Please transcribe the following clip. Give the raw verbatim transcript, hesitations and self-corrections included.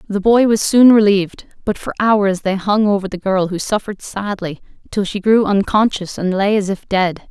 The boy was soon relieved, but for hours they hung over the girl, who suffered sadly, till she grew unconscious and lay as if dead.